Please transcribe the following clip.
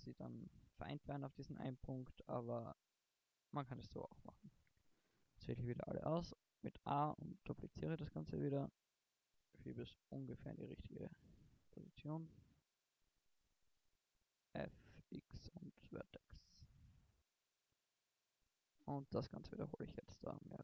sie dann vereint werden auf diesen einen Punkt, aber man kann es so auch machen. Jetzt wähle ich wieder alle aus mit A und dupliziere das Ganze wieder. Schiebe es ungefähr in die richtige Position. F, X und Vertex. Und das Ganze wiederhole ich jetzt da